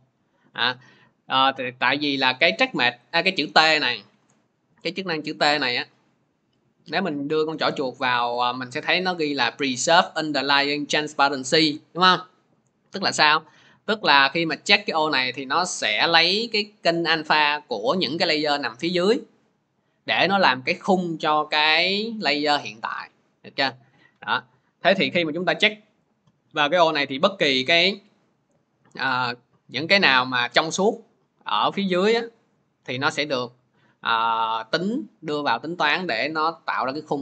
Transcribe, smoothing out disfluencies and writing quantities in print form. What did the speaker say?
Tại vì là cái checkmate cái chữ T này, cái chức năng chữ T này á, nếu mình đưa con trỏ chuột vào mình sẽ thấy nó ghi là preserve underlying transparency, đúng không? Tức là sao? Tức là khi mà check cái ô này thì nó sẽ lấy cái kênh alpha của những cái layer nằm phía dưới để nó làm cái khung cho cái layer hiện tại, được chưa? Đó. Thế thì khi mà chúng ta check vào cái ô này thì bất kỳ cái những cái nào mà trong suốt ở phía dưới á, thì nó sẽ được đưa vào tính toán để nó tạo ra cái khung